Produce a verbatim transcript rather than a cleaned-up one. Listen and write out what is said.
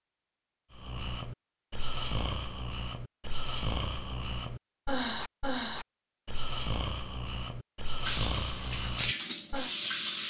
(no speech)